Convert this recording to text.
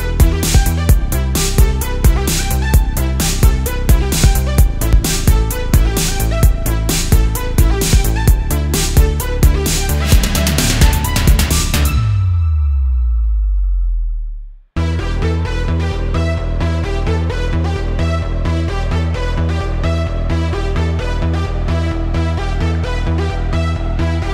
(no speech)